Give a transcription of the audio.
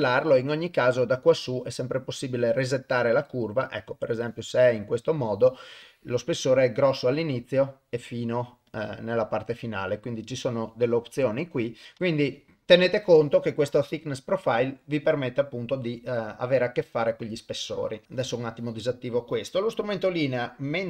in ogni caso da qua su è sempre possibile resettare la curva. Ecco, per esempio, se è in questo modo, lo spessore è grosso all'inizio e fino nella parte finale, quindi ci sono delle opzioni qui, quindi tenete conto che questo thickness profile vi permette appunto di avere a che fare con gli spessori. Adesso un attimo disattivo questo. Lo strumento linea, mentre